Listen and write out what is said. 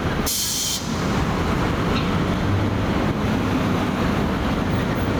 (no speech)